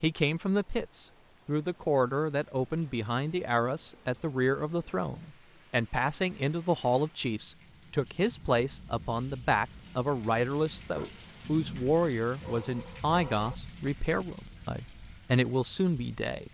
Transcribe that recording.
He came from the pits, through the corridor that opened behind the arras at the rear of the throne, and passing into the Hall of Chiefs, took his place upon the back of a riderless thoat, whose warrior was in Aigos' repair room, and it will soon be day.